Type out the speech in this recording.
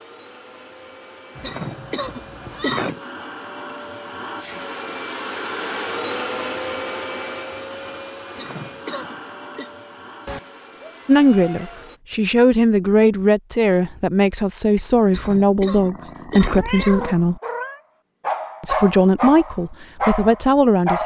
An angry look. She showed him the great red tear that makes us so sorry for noble dogs, and crept into her kennel. It's for John and Michael, with a wet towel around his